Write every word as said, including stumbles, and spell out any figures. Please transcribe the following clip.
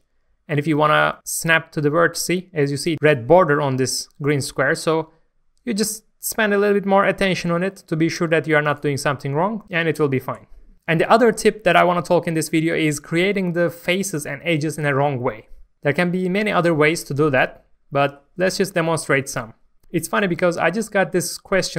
And if you want to snap to the vertex, as you see, red border on this green square, so you just spend a little bit more attention on it to be sure that you are not doing something wrong, and it will be fine. And the other tip that I want to talk in this video is creating the faces and edges in a wrong way. There can be many other ways to do that, but let's just demonstrate some. It's funny because I just got this question